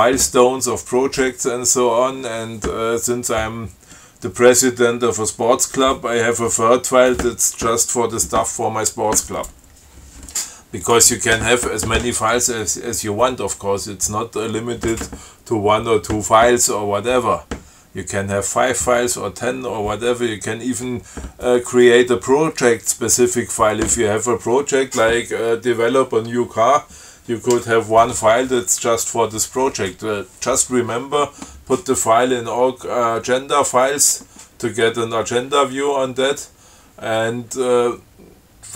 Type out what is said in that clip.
milestones of projects and so on. And since I'm the president of a sports club, I have a third file that's just for the stuff for my sports club. Because you can have as many files as you want, of course. It's not limited to 1 or 2 files or whatever. You can have 5 files or 10 or whatever. You can even create a project specific file. If you have a project like develop a new car, you could have one file that's just for this project. Just remember, put the file in all agenda files to get an agenda view on that. And